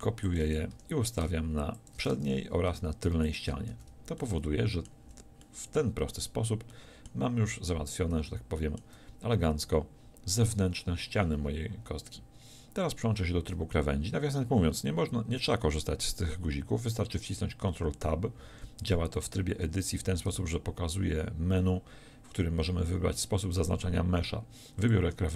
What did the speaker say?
Kopiuję je i ustawiam na przedniej oraz na tylnej ścianie. To powoduje, że w ten prosty sposób mam już załatwione, że tak powiem, elegancko zewnętrzne ściany mojej kostki. Teraz przełączę się do trybu krawędzi. Nawiasem mówiąc, nie trzeba korzystać z tych guzików, wystarczy wcisnąć Ctrl+Tab. Działa to w trybie edycji w ten sposób, że pokazuje menu, w którym możemy wybrać sposób zaznaczania mesza. Wybiorę krawędź